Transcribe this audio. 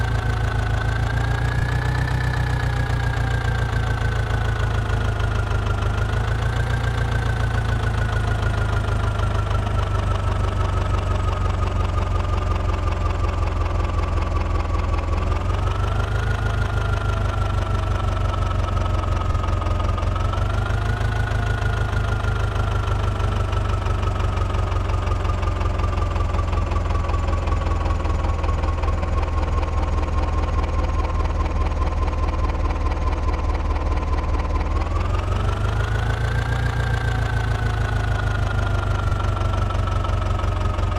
(no speech)